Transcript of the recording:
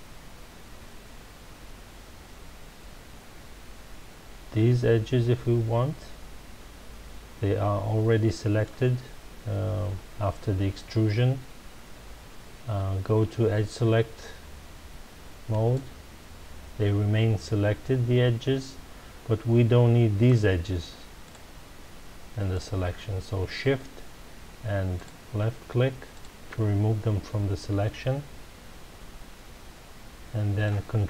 These edges, if we want, they are already selected after the extrusion. Go to edge select mode. They remain selected, the edges, but we don't need these edges in the selection. So shift and left click to remove them from the selection, and then